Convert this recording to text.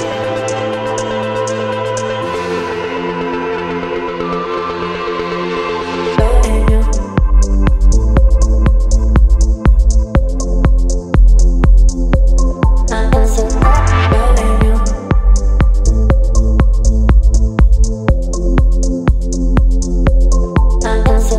(no speech)